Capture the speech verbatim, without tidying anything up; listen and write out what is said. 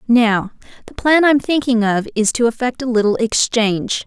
Now, the plan I'm thinking of is to effect a little exchange.